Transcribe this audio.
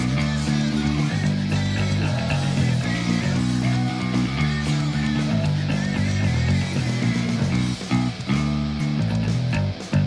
(no speech)